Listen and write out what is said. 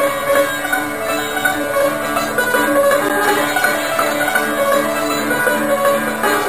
(no speech)